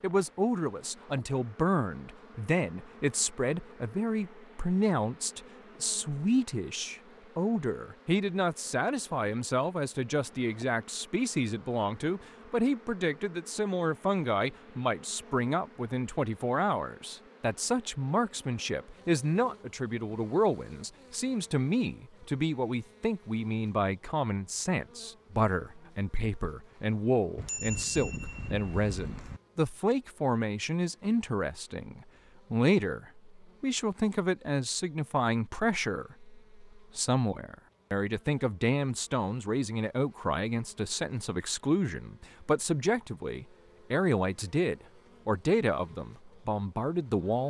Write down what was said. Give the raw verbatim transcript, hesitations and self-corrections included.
It was odorless until burned. Then it spread a very pronounced, sweetish odor. He did not satisfy himself as to just the exact species it belonged to, but he predicted that similar fungi might spring up within twenty-four hours. That such marksmanship is not attributable to whirlwinds seems to me to be what we think we mean by common sense. Butter and paper and wool and silk and resin. The flake formation is interesting. Later, we shall think of it as signifying pressure somewhere. To think of damned stones raising an outcry against a sentence of exclusion, but subjectively, aerolites did, or data of them, bombarded the wall